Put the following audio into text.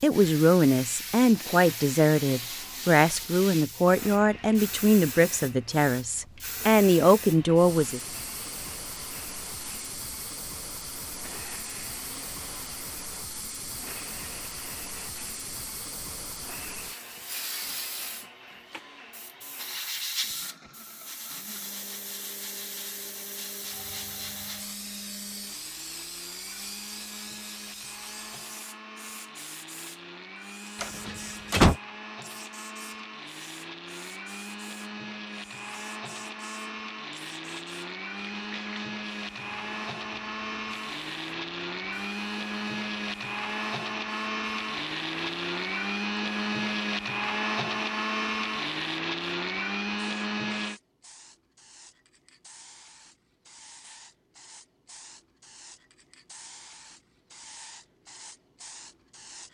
It was ruinous and quite deserted. Grass grew in the courtyard and between the bricks of the terrace, and the oaken door was